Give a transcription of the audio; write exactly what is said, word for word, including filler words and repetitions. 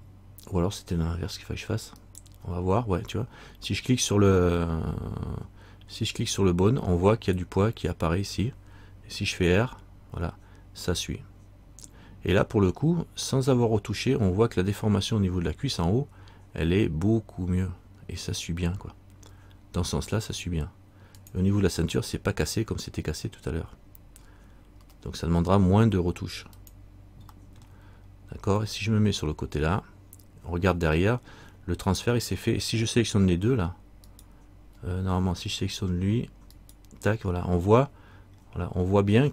Ou alors c'était l'inverse qu'il fallait que je fasse. On va voir, ouais, tu vois. Si je clique sur le si je clique sur le bone, on voit qu'il y a du poids qui apparaît ici. Et si je fais R, voilà, ça suit. Et là, pour le coup, sans avoir retouché, on voit que la déformation au niveau de la cuisse en haut, elle est beaucoup mieux. Et ça suit bien, quoi. Dans ce sens-là, ça suit bien. Et au niveau de la ceinture, c'est pas cassé comme c'était cassé tout à l'heure. Donc ça demandera moins de retouches. D'accord. Et si je me mets sur le côté là, on regarde derrière, le transfert il s'est fait. Et si je sélectionne les deux là, euh, normalement si je sélectionne lui, tac, voilà, on voit, voilà, on voit bien